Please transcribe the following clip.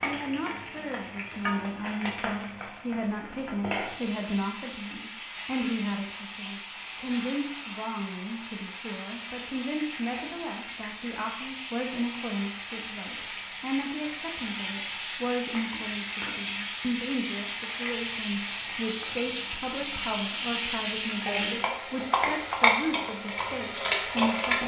He had not heard this number by himself. He had not taken it. It had been offered to him, and he had accepted it. Convinced wrongly, to be sure, but convinced nevertheless that the offer was in accordance with right, and that the acceptance of it was in accordance with duty. In dangerous situation which state, public power, or private neglect, which sets the roots of the state in the second